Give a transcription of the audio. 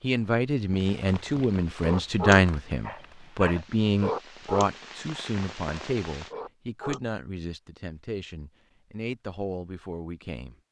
He invited me and 2 women friends to dine with him, but it being brought too soon upon table, he could not resist the temptation, and ate the whole before we came.